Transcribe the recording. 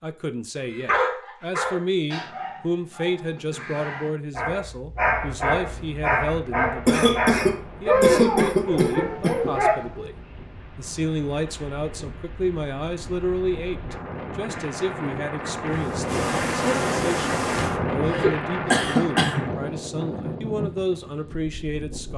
I couldn't say yet. As for me, whom fate had just brought aboard his vessel, whose life he had held in the balance, he had received me coolly but hospitably. The ceiling lights went out so quickly my eyes literally ached, just as if we had experienced the opposite sensation, going from the deepest gloom to the brightest sunlight. Be one of those unappreciated